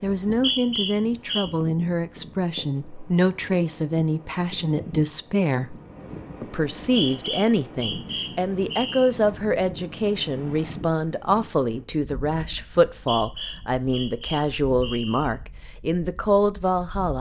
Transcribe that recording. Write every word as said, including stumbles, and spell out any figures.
There was no hint of any trouble in her expression, no trace of any passionate despair. Perceived anything, and the echoes of her education respond awfully to the rash footfall, I mean the casual remark, in the cold Valhalla